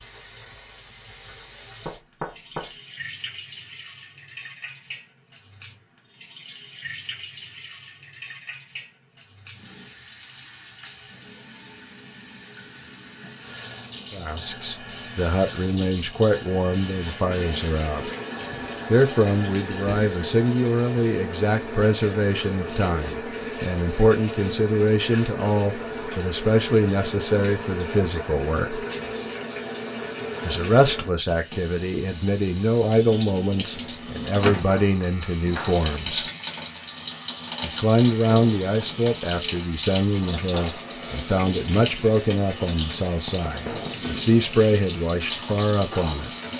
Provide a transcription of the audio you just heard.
Asks. The hut remains quite warm though the fires are out. Therefrom we derive a singularly exact preservation of time, an important consideration to all, but especially necessary for the physical work. As a restless activity, admitting no idle moments and ever budding into new forms. We climbed round the ice foot after descending the hill and found it much broken up on the south side. The sea spray had washed far up on it.